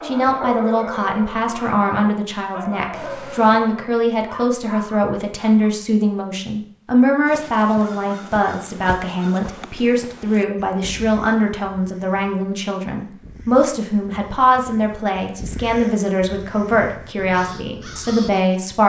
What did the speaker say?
She knelt by the little cot and passed her arm under the child's neck, drawing the curly head close to her throat with a tender, soothing motion. A murmurous babble of life buzzed about the hamlet, pierced through by the shrill undertones of the wrangling children, most of whom had paused in their play to scan the visitors with covert curiosity. The bay, sparkling